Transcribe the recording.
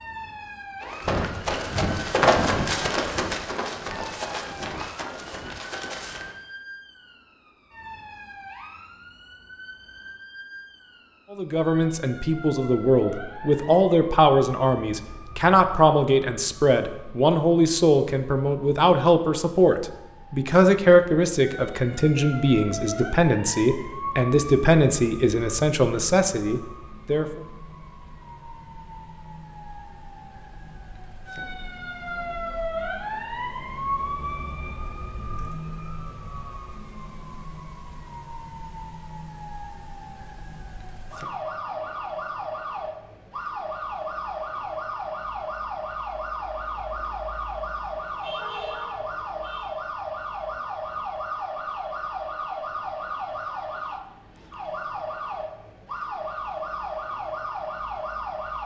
All the governments and peoples of the world, with all their powers and armies, cannot promulgate and spread one holy soul can promote without help or support. Because a characteristic of contingent beings is dependency, and this dependency is an essential necessity, therefore